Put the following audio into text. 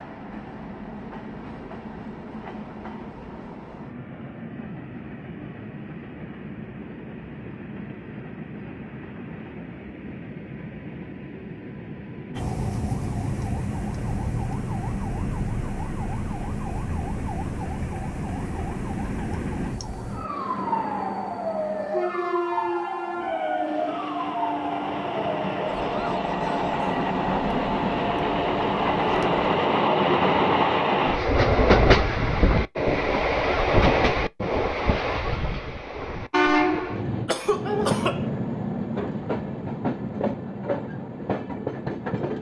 (no speech)